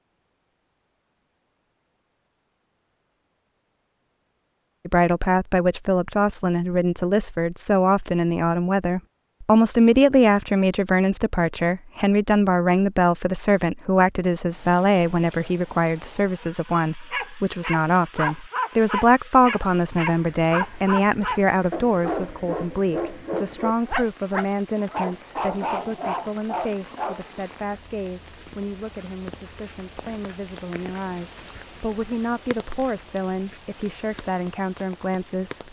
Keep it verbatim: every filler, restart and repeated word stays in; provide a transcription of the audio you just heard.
The bridle path by which Philip Jocelyn had ridden to Lisford so often in the autumn weather. Almost immediately after Major Vernon's departure, Henry Dunbar rang the bell for the servant who acted as his valet whenever he required the services of one, which was not often. There was a black fog upon this November day, and the atmosphere out of doors was cold and bleak. It was a strong proof of a man's innocence that he should look you full in the face with a steadfast gaze when you look at him with suspicion plainly visible in your eyes. But would he not be the poorest villain if he shirked that encounter of glances,